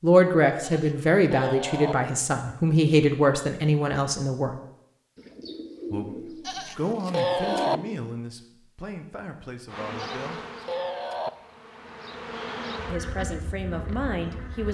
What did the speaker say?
Lord Grex had been very badly treated by his son, whom he hated worse than anyone else in the world. Well, go on and finish your meal in this plain fireplace of ours, Bill. In his present frame of mind, he was